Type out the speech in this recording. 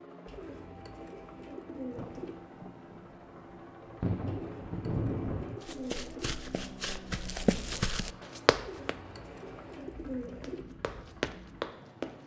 (no speech)